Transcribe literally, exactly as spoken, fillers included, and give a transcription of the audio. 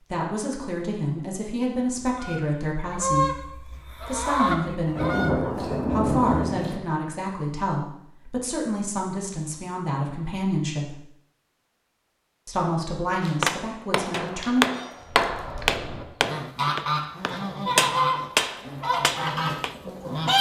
That was as clear to him as if he had been a spectator at their passing. The stallion had been a bit. How far, Zed could not exactly tell, but certainly some distance beyond that of companionship. It's almost to blindness, the backwoodsman had determined.